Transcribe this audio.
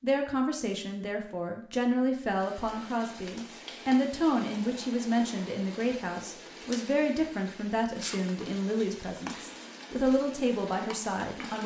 Their conversation, therefore, generally fell upon Crosbie, and the tone in which he was mentioned in the great house was very different from that assumed in Lily's presence, with a little table by her side, on